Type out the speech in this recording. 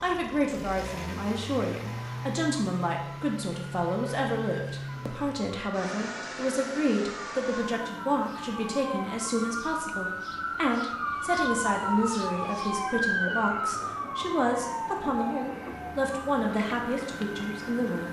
I have a great regard for him, I assure you. A gentleman-like, good sort of fellow as ever lived. Parted, however, it was agreed that the projected walk should be taken as soon as possible, and, setting aside the misery of his quitting her box, she was, upon the whole, left one of the happiest creatures in the world.